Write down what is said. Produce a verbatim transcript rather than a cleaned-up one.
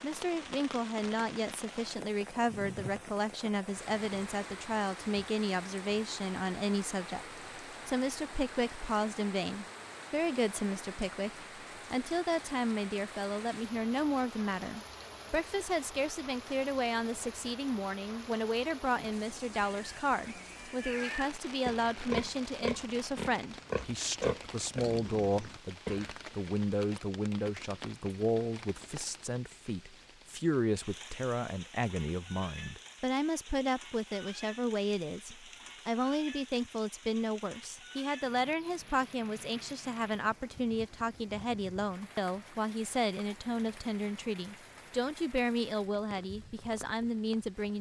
Mister Winkle had not yet sufficiently recovered the recollection of his evidence at the trial to make any observation on any subject, so Mister Pickwick paused in vain. "Very good," said Mister Pickwick. "Until that time, my dear fellow, let me hear no more of the matter." Breakfast had scarcely been cleared away on the succeeding morning when a waiter brought in Mister Dowler's card, with a request to be allowed permission to introduce a friend. He struck the small door, the gate, the windows, the window shutters, the walls with fists and feet, furious with terror and agony of mind. "But I must put up with it whichever way it is. I've only to be thankful it's been no worse." He had the letter in his pocket and was anxious to have an opportunity of talking to Hetty alone, while he said in a tone of tender entreaty, "Don't you bear me ill will, Hetty, because I'm the means of bringing